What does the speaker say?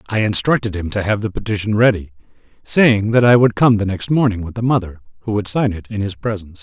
I instructed him to have the petition ready, saying that I would come the next morning with the mother, who would sign it in his presence.